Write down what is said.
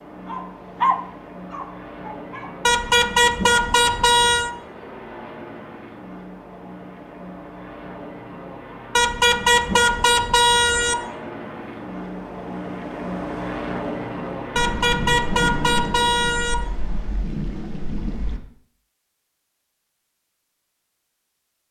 (no speech)